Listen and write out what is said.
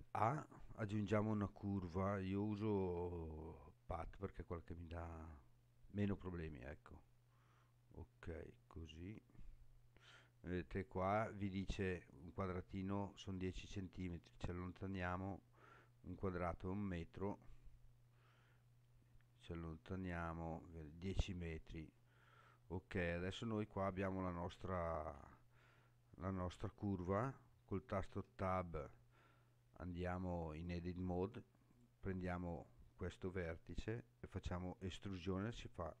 A aggiungiamo una curva, io uso Path perché è quella che mi dà meno problemi, ecco. Ok, così. Vedete qua vi dice un quadratino sono 10 cm, ci allontaniamo, un quadrato è 1 metro, ci allontaniamo 10 metri. Ok, adesso noi qua abbiamo la nostra curva, col tasto tab andiamo in edit mode, prendiamo questo vertice e facciamo estrusione, si fa